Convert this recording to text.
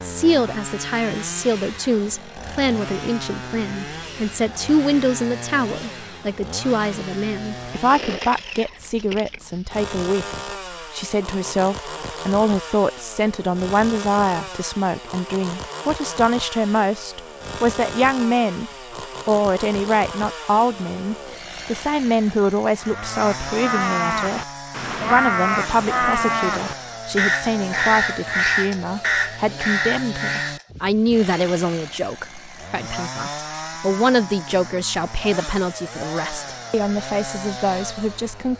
sealed as the tyrants sealed their tombs, planned with an ancient plan, and set 2 windows in the tower, like the 2 eyes of a man. "If I could but get cigarettes and take a whiff," she said to herself, and all her thoughts centred on the one desire to smoke and drink. What astonished her most was that young men, or at any rate not old men, the same men who had always looked so approvingly at her, one of them, the public prosecutor, she had seen in quite a different humour, had condemned her. "I knew that it was only a joke," cried Pencroft, "but one of the jokers shall pay the penalty for the rest." On the faces of those who have just concluded